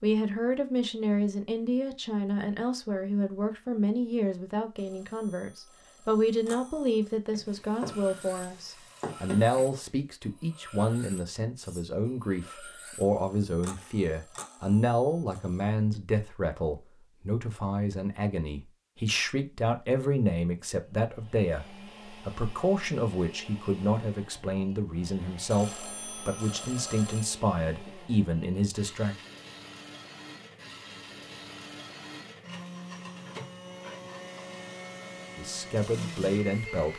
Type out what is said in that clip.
We had heard of missionaries in India, China, and elsewhere who had worked for many years without gaining converts, but we did not believe that this was God's will for us. And Nell speaks to each one in the sense of his own grief or of his own fear. A knell, like a man's death rattle, notifies an agony. He shrieked out every name except that of Dea, a precaution of which he could not have explained the reason himself, but which instinct inspired even in his distraction. His scabbard, blade, and belt